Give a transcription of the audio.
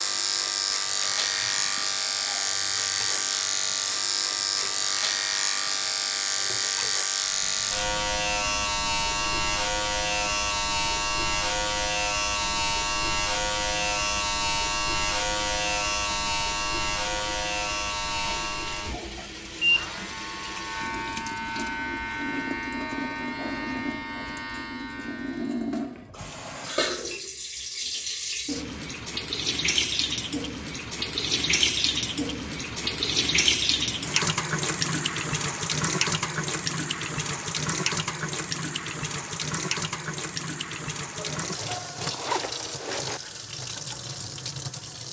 (no speech)